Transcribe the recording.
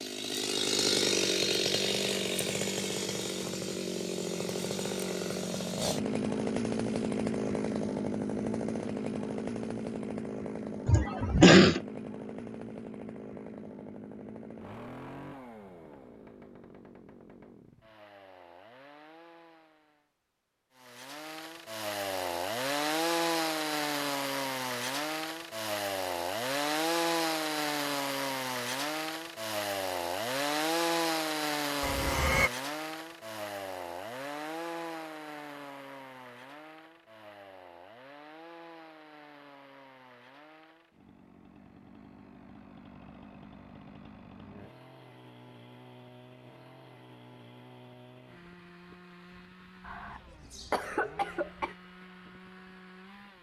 (no speech)